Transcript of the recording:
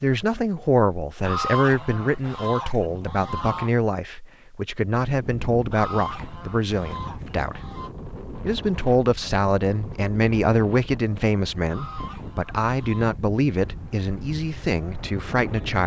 There's nothing horrible that has ever been written or told about the Buccaneer life which could not have been told about Rock, the Brazilian of Doubt. It has been told of Saladin and many other wicked and famous men, but I do not believe it is an easy thing to frighten a child